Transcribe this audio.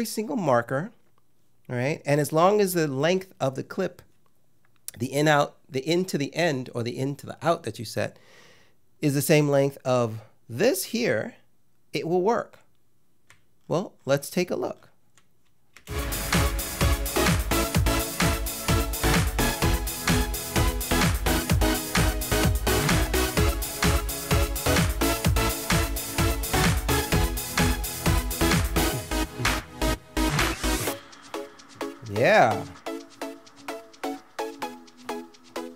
single marker, all right? And as long as the length of the clip, the in to the end or the in to the out that you set is the same length of this here, it will work. Well, let's take a look. Yeah.